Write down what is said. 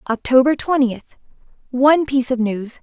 October 20th. One piece of news.